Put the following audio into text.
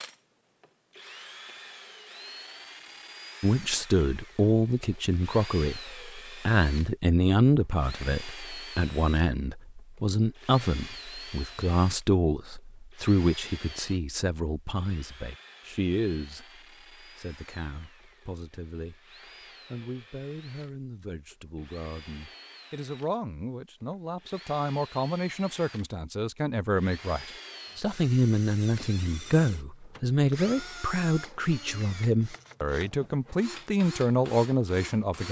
which stood all the kitchen crockery, and in the under part of it, at one end, was an oven with glass doors, through which he could see several pies baked. "She is," said the cow, positively, "and we've buried her in the vegetable garden." It is a wrong which no lapse of time or combination of circumstances can ever make right. Stuffing him and then letting him go has made a very proud creature of him. To complete the internal organization of the